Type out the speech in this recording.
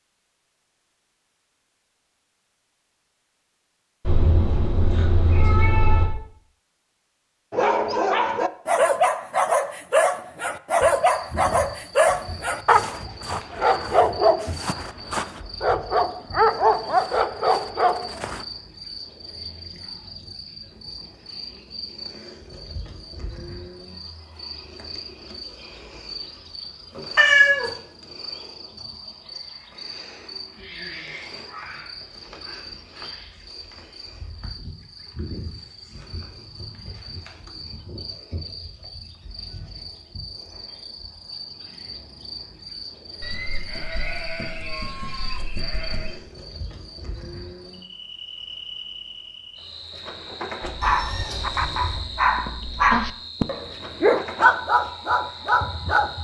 (no speech)